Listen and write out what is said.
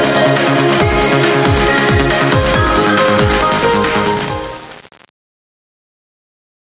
(no speech)